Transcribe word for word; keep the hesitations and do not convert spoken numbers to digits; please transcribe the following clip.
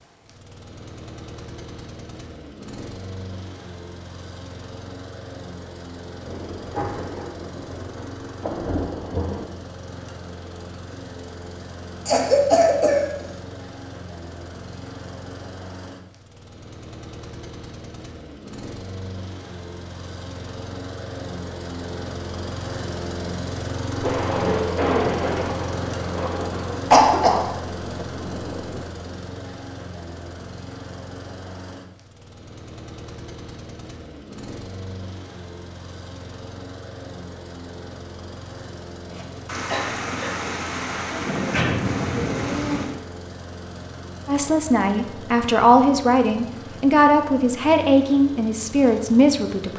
Restless night, after all his writing, and got up with his head aching and his spirits miserably depressed.